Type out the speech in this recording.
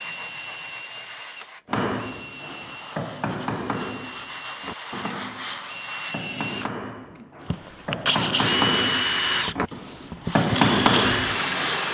(no speech)